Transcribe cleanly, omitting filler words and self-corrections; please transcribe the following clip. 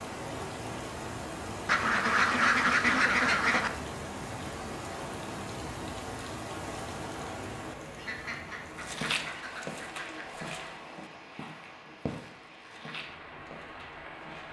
(no speech)